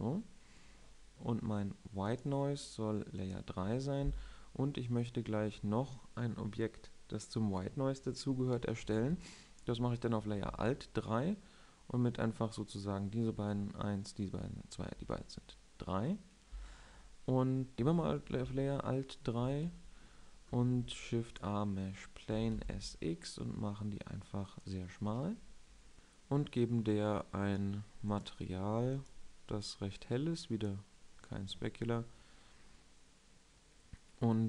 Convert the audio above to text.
So. Und mein White Noise soll Layer 3 sein. Und ich möchte gleich noch ein Objekt, das zum White Noise dazugehört, erstellen. Das mache ich dann auf Layer Alt 3 und mit einfach sozusagen diese beiden 1, die beiden 2, die beiden sind 3. Und gehen wir mal auf Layer Alt 3 und Shift A Mesh Plane SX und machen die einfach sehr schmal und geben der ein Material, das recht hell ist, wieder kein Specular. Und